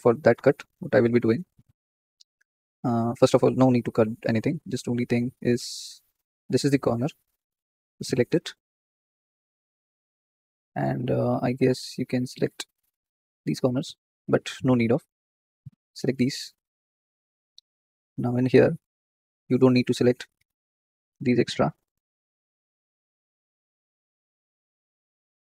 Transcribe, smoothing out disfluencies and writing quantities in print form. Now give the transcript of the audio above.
for that cut, what I will be doing, first of all, no need to cut anything. Just only thing is, this is the corner. Select it, and I guess you can select these corners, but no need of. Select these. Now in here, you don't need to select these extra.